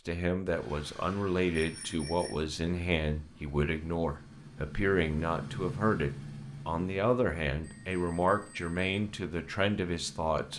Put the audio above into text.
to him that was unrelated to what was in hand he would ignore, appearing not to have heard it. On the other hand, a remark germane to the trend of his thoughts